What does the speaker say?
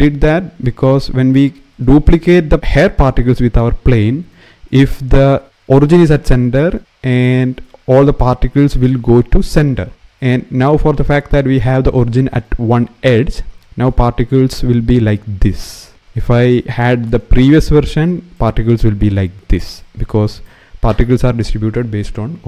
did that because when we duplicate the hair particles with our plane, if the origin is at center and all the particles will go to center. And now for the fact that we have the origin at one edge, now particles will be like this. If I had the previous version, particles will be like this because particles are distributed based on